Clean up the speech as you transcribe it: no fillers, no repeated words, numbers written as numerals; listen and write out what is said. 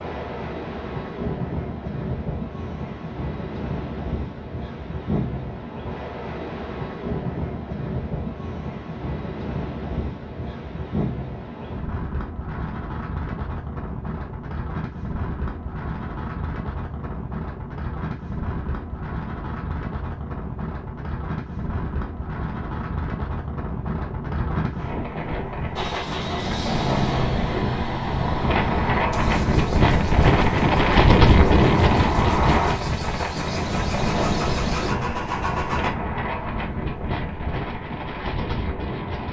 (no speech)